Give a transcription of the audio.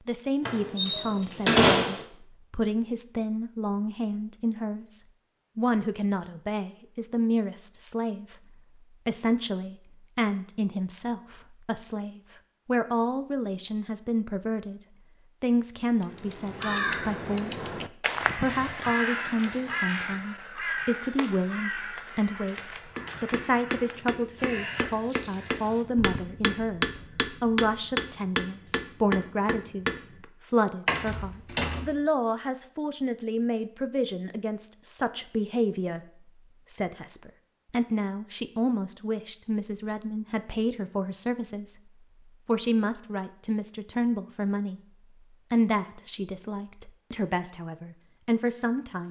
The same evening Tom sent for her, putting his thin, long hand in hers. One who cannot obey is the merest slave, essentially, and in himself, a slave. Where all relation has been perverted, things cannot be set right by force. Perhaps all we can do sometimes is to be willing and wait. But the sight of his troubled face called out all the mother in her. A rush of tenderness, born of gratitude, flooded her heart. "The law has fortunately made provision against such behavior," said Hesper. And now she almost wished Mrs. Redmond had paid her for her services, for she must write to Mr. Turnbull for money, and that she disliked. Her best, however, and for some time